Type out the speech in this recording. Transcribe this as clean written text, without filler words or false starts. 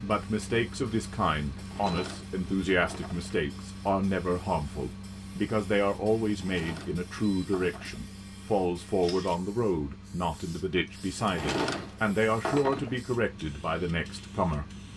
But mistakes of this kind, honest, enthusiastic mistakes, are never harmful, because they are always made in a true direction, falls forward on the road, not into the ditch beside it, and they are sure to be corrected by the next comer.